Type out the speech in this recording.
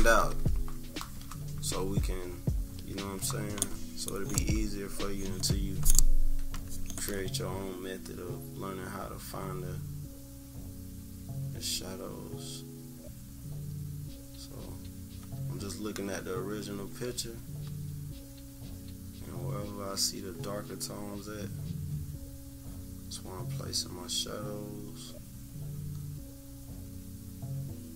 out, so we can, you know what I'm saying, so it'll be easier for you until you create your own method of learning how to find the shadows. So I'm just looking at the original picture, and wherever I see the darker tones at, that's where I'm placing my shadows.